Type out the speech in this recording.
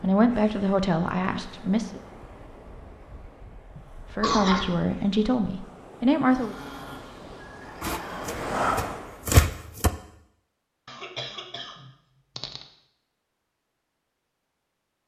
When I went back to the hotel, I asked Miss for a college tour, and she told me. And Aunt Martha...